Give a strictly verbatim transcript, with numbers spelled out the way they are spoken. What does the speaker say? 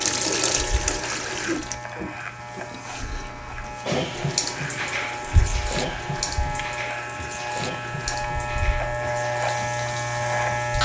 (no speech)